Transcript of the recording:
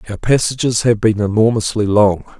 Our passages have been enormously long,